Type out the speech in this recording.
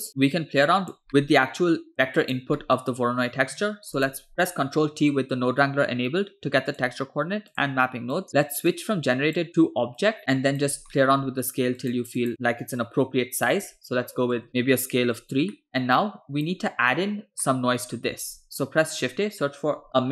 we can play around with the actual vector input of the Voronoi texture. So let's press Ctrl T with the node wrangler enabled to get the texture coordinate and mapping nodes. Let's switch from generated to object and then just play around with the scale till you feel like it's an appropriate size. So let's go with maybe a scale of 3. And now we need to add in some noise to this. So press Shift A, search for a